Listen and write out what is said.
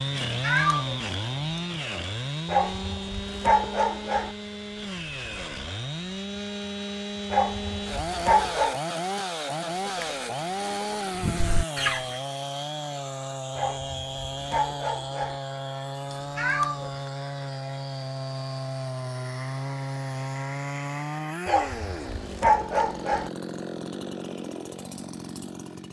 (no speech)